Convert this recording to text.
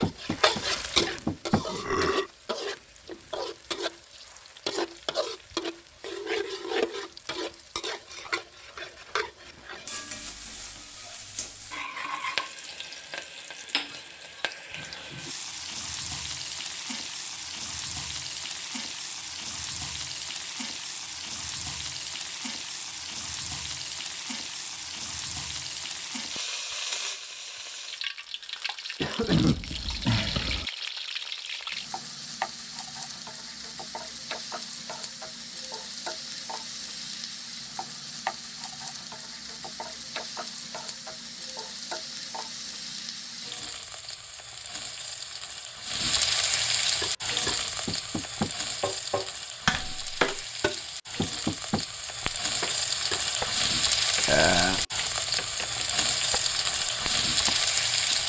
(no speech)